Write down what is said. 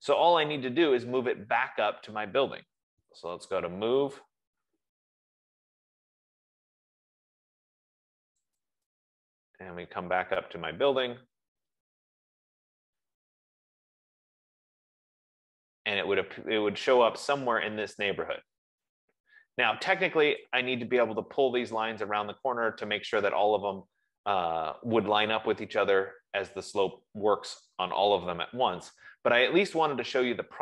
So all I need to do is move it back up to my building. So let's go to move. And we come back up to my building. And it would show up somewhere in this neighborhood. Now, technically, I need to be able to pull these lines around the corner to make sure that all of them would line up with each other as the slope works on all of them at once. But I at least wanted to show you the